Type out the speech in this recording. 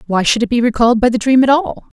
Why should it be recalled by the dream at all?